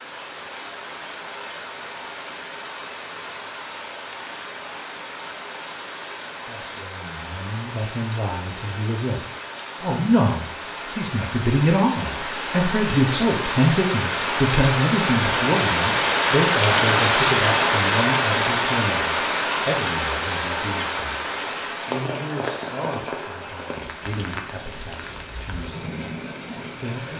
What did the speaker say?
Let him lie till he is woke. Oh, no, he's not forgetting at all. I'm afraid he is so attentive because everything is worrying. Those also will pick it up from one editor to another. Everyone will be doing so. Your mother is so tired, reading the epitaph of Tombstone. Good.